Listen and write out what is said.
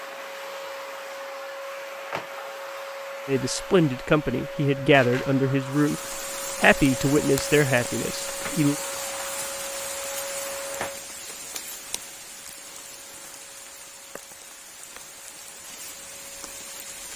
The splendid company he had gathered under his roof, happy to witness their happiness.